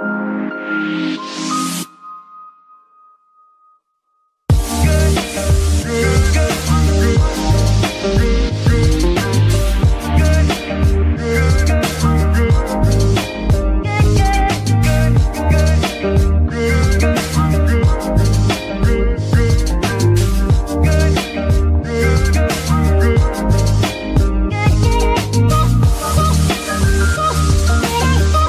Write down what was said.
(no speech)